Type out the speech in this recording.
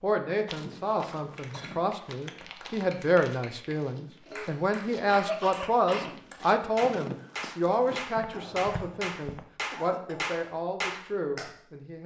Poor Nathan saw something crossed me. He had very nice feelings, and when he asked what 'twas, I told him. You always catch yourself a-thinking what if they all was true, and he